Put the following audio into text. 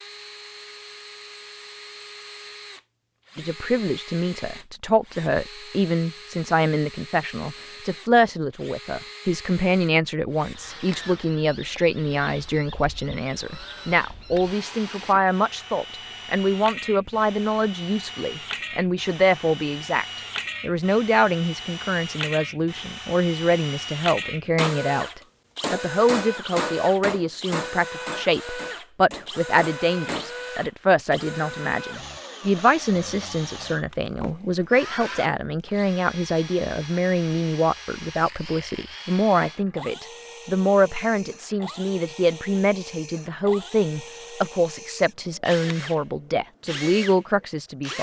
It is a privilege to meet her, to talk to her, even since I am in the confessional, to flirt a little with her. His companion answered at once, each looking the other straight in the eyes during question and answer. Now, all these things require much thought, and we want to apply the knowledge usefully, and we should therefore be exact. There was no doubting his concurrence in the resolution, or his readiness to help in carrying it out. That the whole difficulty already assumed practical shape, but with added dangers, that at first I did not imagine. The advice and assistance of Sir Nathaniel was a great help to Adam in carrying out his idea of marrying Mimi Watford without publicity. The more I think of it, the more apparent it seems to me that he had premeditated the whole thing, of course except his own horrible death. Of legal cruxes to be